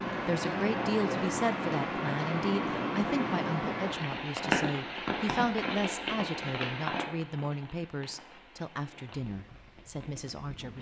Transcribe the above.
There's a great deal to be said for that plan. Indeed, I think my Uncle Edgemont used to say he found it less agitating not to read the morning papers till after dinner, said Mrs. Archer